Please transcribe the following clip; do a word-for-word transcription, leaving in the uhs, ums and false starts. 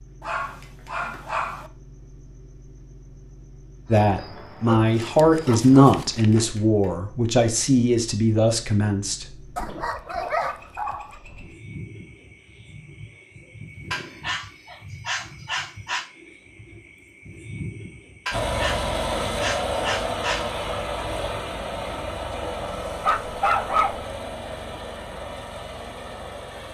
that my heart is not in this war, which I see is to be thus commenced.